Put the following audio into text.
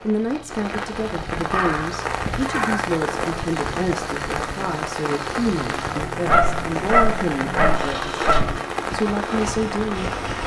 When the knights gathered together for the games, each of these lords contended earnestly for a prize so that he might be first, and bore on him the pleasure of his friend, who loved me so dearly.